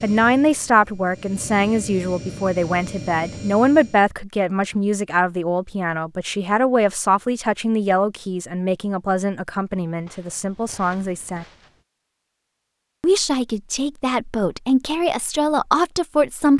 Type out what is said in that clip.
At 9, they stopped work and sang as usual before they went to bed. No one but Beth could get much music out of the old piano, but she had a way of softly touching the yellow keys and making a pleasant accompaniment to the simple songs they sang. "Wish I could take that boat and carry Estrella off to Fort Sumter